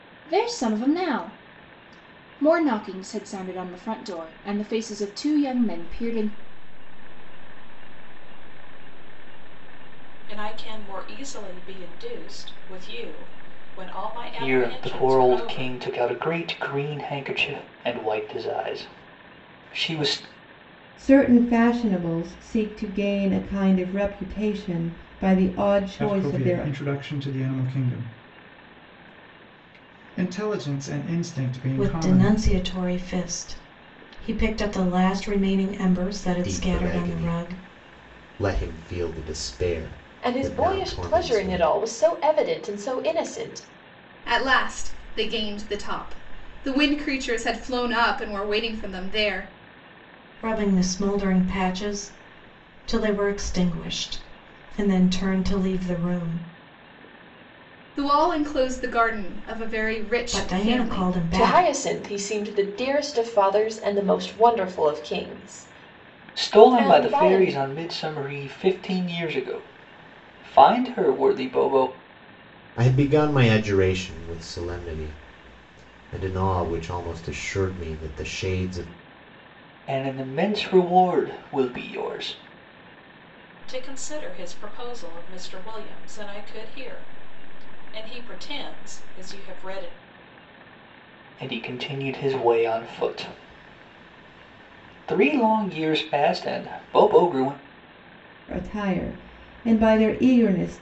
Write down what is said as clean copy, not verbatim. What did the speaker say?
There's some of 'em now." More knockings had sounded on the front door, and the faces of 2 young men peered in. "And I can more easily be induced with you when all my apprehensions are over." Here the poor old king took out a great green handkerchief and wiped his eyes. She was. Certain fashionables seek to gain a kind of reputation by the odd choice of their introduction to the animal kingdom. Intelligence and instinct being with common. Denunciatory fist, he picked up the last remaining embers that had scattered on the rug. Let him feel the despair. And his boyish pleasure in it all was so evident and so innocent. At last, they gained the top. The wind creatures had flown up and were waiting for them there, rubbing the smoldering patches till they were extinguished, and then turned to leave the room. The wall enclosed the garden of a very rich family. But Diana called him back. To Hyacinth he seemed the dearest of fathers and the most wonderful of kings. Stolen by the fairies on Midsummer Eve 15 years ago. Find her, worthy Bobo. I had begun my adjuration with solemnity, and an awe which almost assured me that the shades of... And an immense reward will be yours. To consider his proposal of Mr. Williams, and I could hear. And he pretends, as you have read it. And he continued his way on foot. 3 long years passed, and Bobo grew attire, and by their eagerness